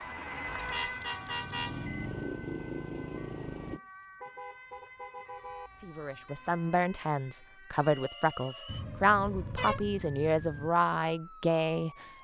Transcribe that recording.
Feverish with sunburnt hands, covered with freckles, crowned with poppies and ears of rye, gay,